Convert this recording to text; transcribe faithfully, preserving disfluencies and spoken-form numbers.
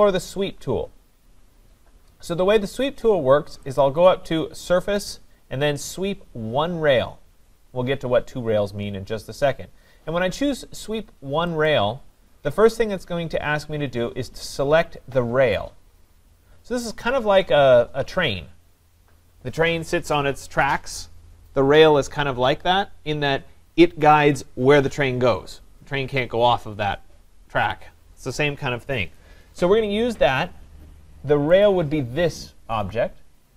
or the sweep tool. So the way the sweep tool works is I'll go up to surface and then sweep one rail. We'll get to what two rails mean in just a second. And when I choose sweep one rail, the first thing it's going to ask me to do is to select the rail. So this is kind of like a, a train. The train sits on its tracks. The rail is kind of like that in that it guides where the train goes. The train can't go off of that track. It's the same kind of thing. So we're going to use that. The rail would be this object.